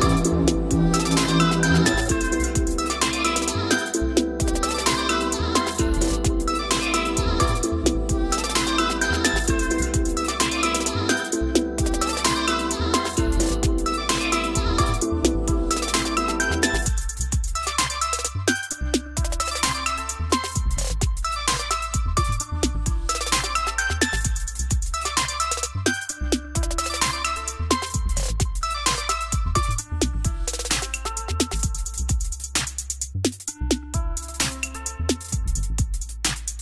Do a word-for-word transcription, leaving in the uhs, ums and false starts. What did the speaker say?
(no speech)